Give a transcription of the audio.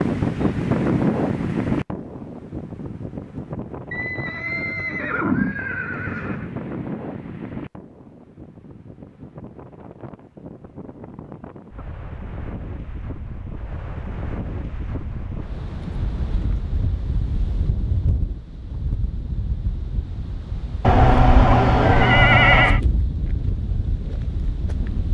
(no speech)